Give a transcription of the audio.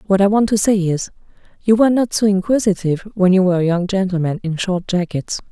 What I want to say is, you were not so inquisitive when you were a young gentleman in short jackets.